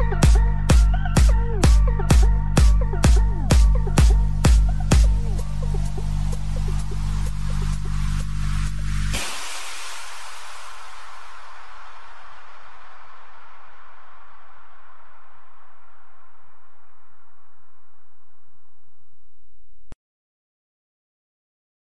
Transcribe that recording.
(no speech)